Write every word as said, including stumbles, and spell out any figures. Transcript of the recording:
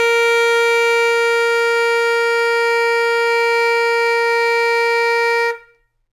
(no speech)